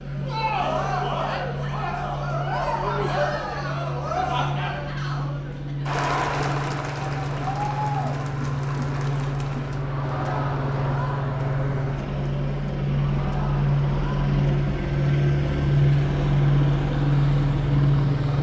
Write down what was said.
(no speech)